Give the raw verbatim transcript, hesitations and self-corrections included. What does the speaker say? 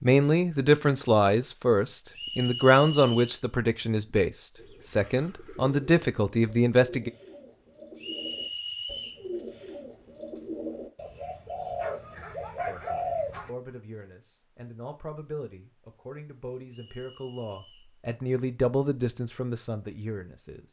Mainly, the difference lies, first, in the grounds on which the prediction is based. Second, on the difficulty of the investigation. Orbit of Uranus, and in all probability, according to Bode's empirical law, at nearly double the distance from the sun that Uranus is.